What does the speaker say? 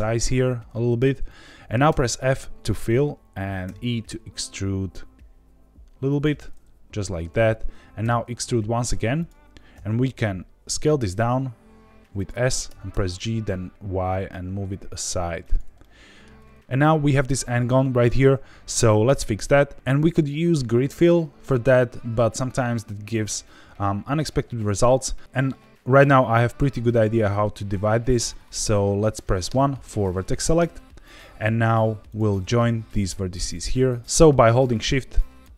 size here a little bit. And now press F to fill and E to extrude a little bit, just like that. And now extrude once again. And we can scale this down with S and press G, then Y, and move it aside. And now we have this N-gon right here, so let's fix that. And we could use grid fill for that, but sometimes that gives unexpected results. And right now I have pretty good idea how to divide this, so let's press 1 for vertex select. And now we'll join these vertices here. So by holding Shift